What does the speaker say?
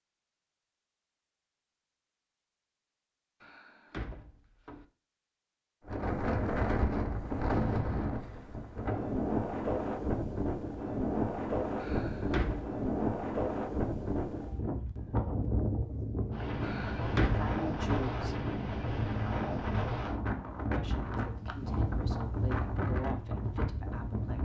Final chores. Brushing teeth, containers of labor go off and fit for apoplexy.